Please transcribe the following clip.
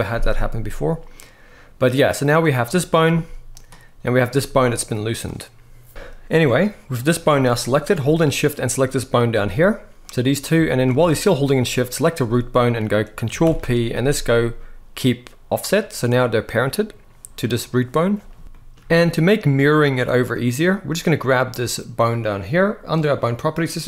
had that happen before. But yeah, so now we have this bone and we have this bone that's been loosened. Anyway, with this bone now selected, hold in Shift and select this bone down here. So these two, and then while you're still holding in Shift, select a root bone and go Control P, and let's go keep offset. So now they're parented to this root bone. And to make mirroring it over easier, we're just going to grab this bone down here under our bone properties.